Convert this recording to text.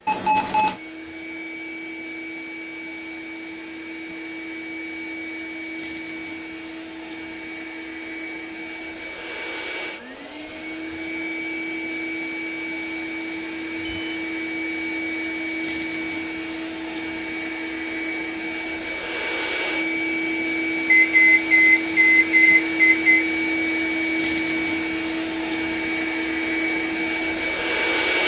(no speech)